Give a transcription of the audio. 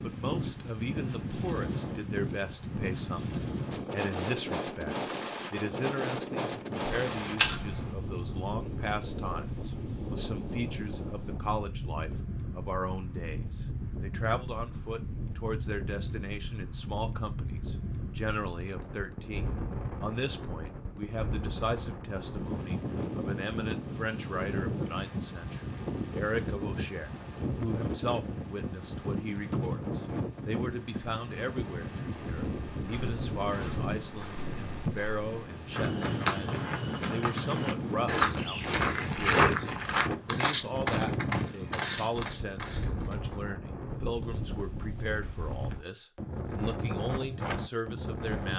but most of even the poorest did their best to pay something, and in this respect it is interesting to compare the usages of those long past times with some features of the college life of our own days. They traveled on foot towards their destination in small companies, generally of 13. On this point we have the decisive testimony of an eminent French writer of the 9th century, Eric of Auxerre, who himself witnessed what he records. They were to be found everywhere through Europe, even as far as Iceland and Faroe and Shetland Islands. They were somewhat rough in outlook and appearance. Beneath all that, they had solid sense and much learning. Pilgrims were prepared for all this, and looking only to the service of their Master